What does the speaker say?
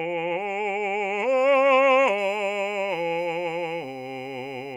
(no speech)